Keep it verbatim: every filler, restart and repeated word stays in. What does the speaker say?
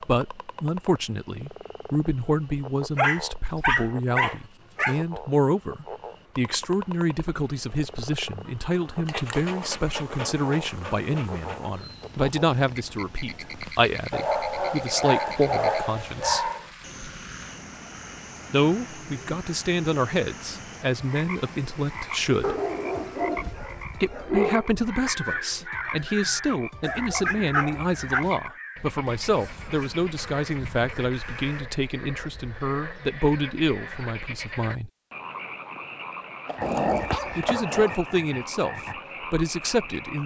But, unfortunately, Reuben Hornby was a most palpable reality, and, moreover, the extraordinary difficulties of his position entitled him to very special consideration by any man of honor. But I did not have this to repeat, I added, with a slight qualm of conscience. No, we've got to stand on our heads, as men of intellect should. It may happen to the best of us, and he is still an innocent man in the eyes of the law. But for myself, there was no disguising the fact that I was beginning to take an interest in her that boded ill for my peace of mind. Which is a dreadful thing in itself, but is accepted in